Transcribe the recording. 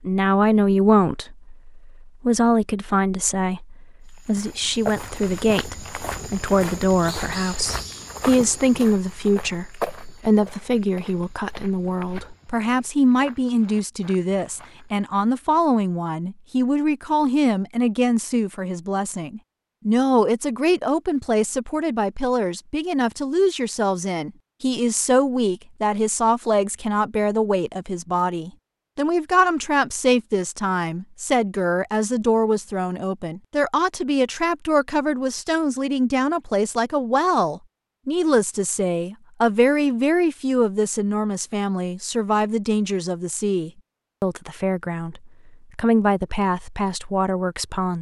"Now I know you won't," was all he could find to say, as she went through the gate and toward the door of her house. He is thinking of the future, and of the figure he will cut in the world. Perhaps he might be induced to do this, and on the following one, he would recall him and again sue for his blessing. "No, it's a great open place supported by pillars, big enough to lose yourselves in. He is so weak that his soft legs cannot bear the weight of his body." "Then we've got him trapped safe this time," said Gur as the door was thrown open. "There ought to be a trapdoor covered with stones leading down a place like a well." Needless to say, a very, very few of this enormous family survived the dangers of the sea. To the fairground, coming by the path past Waterworks Pond.